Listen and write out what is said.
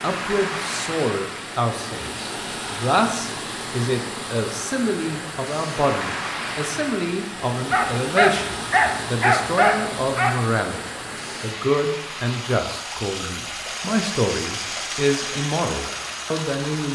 upward soar ourselves. Thus is it a simile of our body, a simile of an elevation, the destroyer of morality, the good and just called me. My story is immoral.